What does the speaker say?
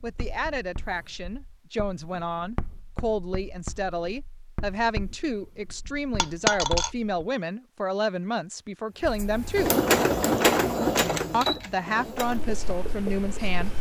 With the added attraction, Jones went on, coldly and steadily, of having 2 extremely desirable female women for 11 months before killing them too. He knocked the half-drawn pistol from Newman's hand